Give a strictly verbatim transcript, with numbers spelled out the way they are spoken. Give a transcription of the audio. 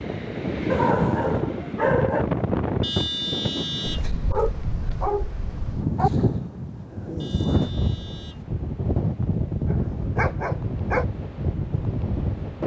(no speech)